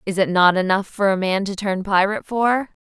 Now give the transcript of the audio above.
Is it not enough for a man to turn pirate for?